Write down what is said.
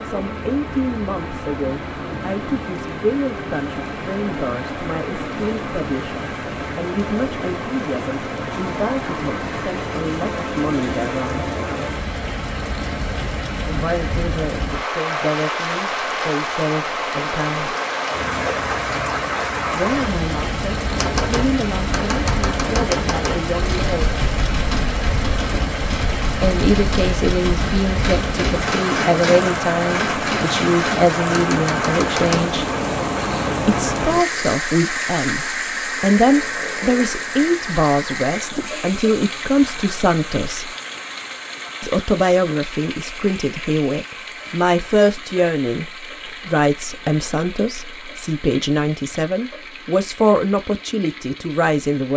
Some 18 months ago, I took this brilliant bunch of praying birds to my esteemed publisher, and with much enthusiasm invited him to spend a lot of money thereon. Why don't you exchange directly for instead of pound? Well, my master, remember last night you saw that I had a young lord. In either case, it is being kept to complete at a later time, its use as a medium of exchange. It starts off with M, and then there is 8 bars rest until it comes to Santos. His autobiography is printed herewith. My first yearning, writes M. Santos, see page 97, was for an opportunity to rise in the world.